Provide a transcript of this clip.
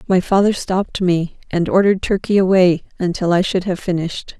My father stopped me and ordered Turkey away until I should have finished.